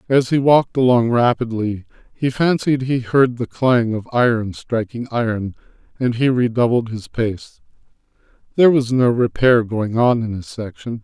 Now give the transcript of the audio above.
As he walked along rapidly, he fancied he heard the clang of iron striking iron, and he redoubled his pace. There was no repair going on in his section.